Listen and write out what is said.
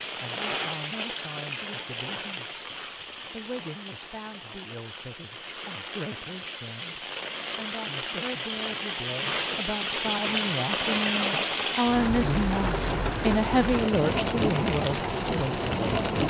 and we saw no signs of its abating. The rigging was found to be ill-fitted and greatly strained, and on the third day of the blow, about 5 in the afternoon, our mizzen mast, in a heavy lurch to windward, broke away.